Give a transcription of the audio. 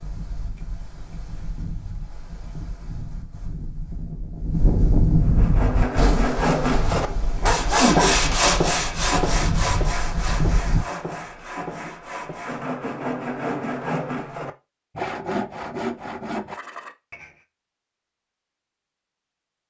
(no speech)